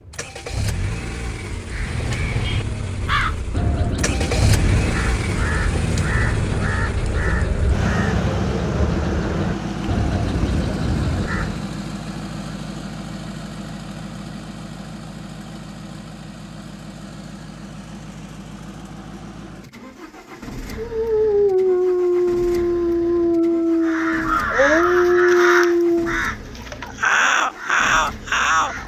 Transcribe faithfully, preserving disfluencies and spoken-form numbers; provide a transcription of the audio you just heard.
Ow, ow, ow.